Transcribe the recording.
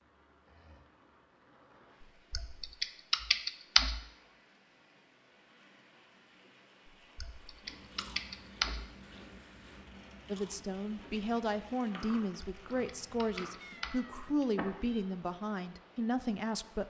Lividstone beheld I horned demons with great scourges, who cruelly were beating them behind. He nothing asked but